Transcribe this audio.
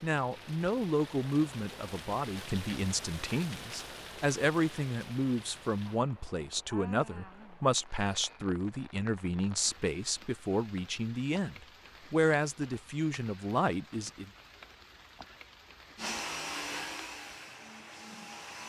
Now, no local movement of a body can be instantaneous, as everything that moves from one place to another must pass through the intervening space before reaching the end, whereas the diffusion of light is